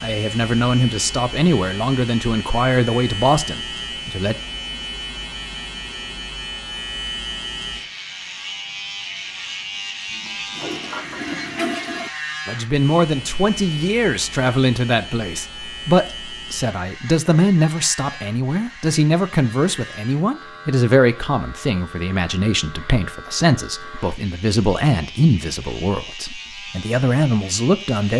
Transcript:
I have never known him to stop anywhere longer than to inquire the way to Boston, and to let... It's been more than 20 years traveling to that place. But, said I, does the man never stop anywhere? Does he never converse with anyone? It is a very common thing for the imagination to paint for the senses, both in the visible and invisible worlds. And the other animals looked on there